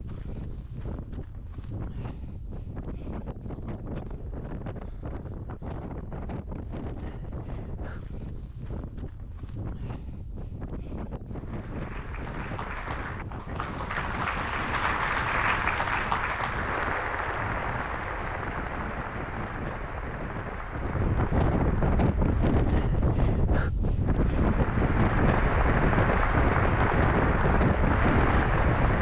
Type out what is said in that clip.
(no speech)